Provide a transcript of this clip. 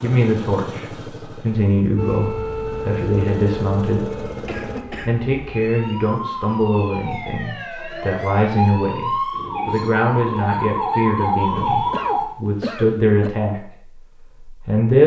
Give me the torch, continued Ugo, after they had dismounted, and take care you don't stumble over anything that lies in your way, for the ground is not yet cleared of the enemy, who withstood their attack. And this